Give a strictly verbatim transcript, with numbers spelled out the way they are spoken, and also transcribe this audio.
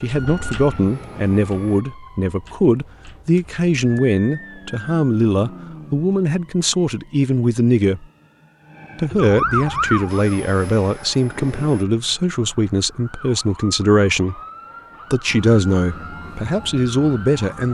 She had not forgotten, and never would, never could, the occasion when, to harm Lilla, the woman had consorted even with the nigger. To her, the attitude of Lady Arabella seemed compounded of social sweetness and personal consideration. That she does know. Perhaps it is all the better and